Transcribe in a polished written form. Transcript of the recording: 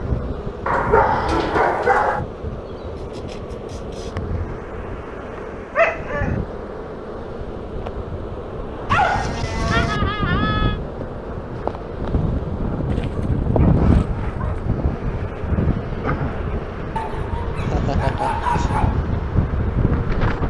(no speech)